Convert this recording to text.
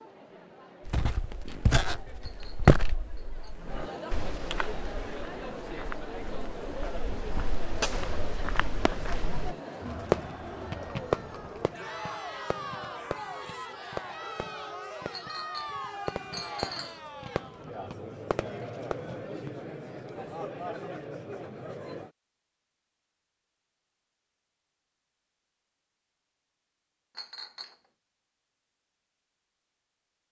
(no speech)